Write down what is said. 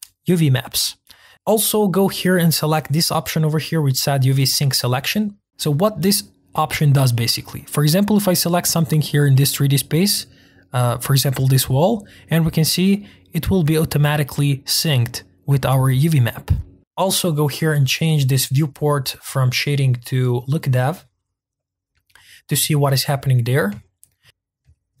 UV maps. Also go here and select this option over here, which said UV sync selection. So what this option does basically, for example, if I select something here in this 3D space, for example, this wall, and we can see it will be automatically synced with our UV map. Also go here and change this viewport from shading to look dev to see what is happening there.